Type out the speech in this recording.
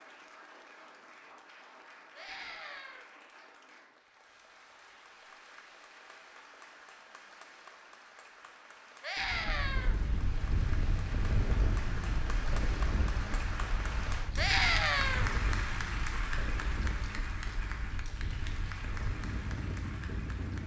(no speech)